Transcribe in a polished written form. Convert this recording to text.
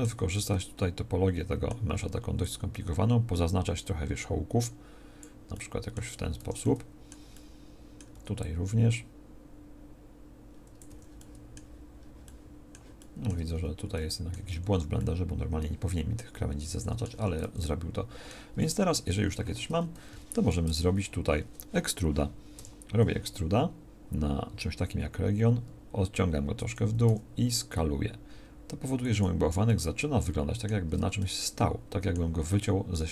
wykorzystać tutaj topologię tego mesza, taką dość skomplikowaną, pozaznaczać trochę wierzchołków, na przykład jakoś w ten sposób. Tutaj również. No, widzę, że tutaj jest jednak jakiś błąd w Blenderze, bo normalnie nie powinien mi tych krawędzi zaznaczać, ale zrobił to. Więc teraz, jeżeli już takie coś mam, to możemy zrobić tutaj ekstruda. Robię ekstruda na czymś takim jak region, odciągam go troszkę w dół i skaluję. To powoduje, że mój bałwanek zaczyna wyglądać tak, jakby na czymś stał, tak jakbym go wyciął ze